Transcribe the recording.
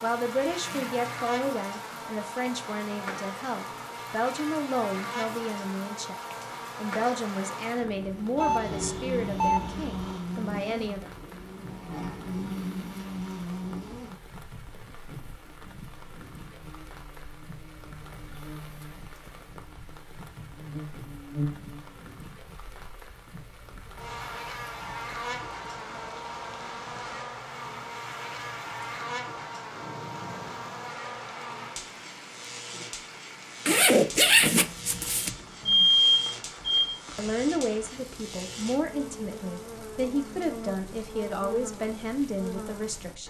While the British were yet far away and the French were unable to help, Belgium alone held the enemy in check, and Belgium was animated more by the spirit of their king than by any other. Learned the ways of the people more intimately than he could have done if he had always been hemmed in with the restrictions.